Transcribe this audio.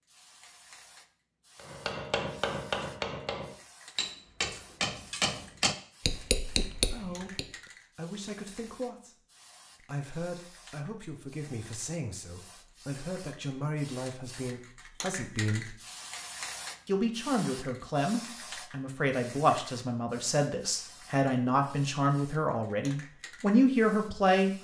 Oh, I wish I could think what? I hope you'll forgive me for saying so. I've heard that your married life hasn't been. You'll be charmed with her, Clem. I'm afraid I blushed as my mother said this. Had I not been charmed with her already? When you hear her play,